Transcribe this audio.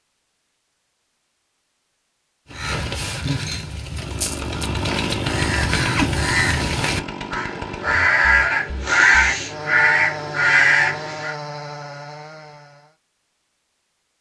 (no speech)